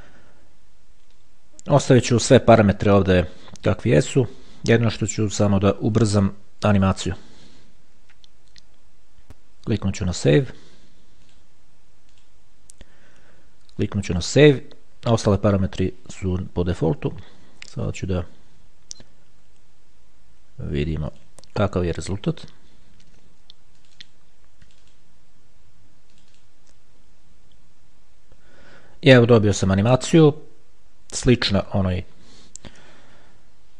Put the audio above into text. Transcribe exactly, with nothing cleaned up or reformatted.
Ostavit ću sve parametre ovdje kakvi jesu, jedno što ću samo da ubrzam animaciju. Kliknut ću na save. Kliknut ću na save, ostale parametri su po defaultu. Sada ću da vidimo kakav je rezultat. I evo dobio sam animaciju, slična onoj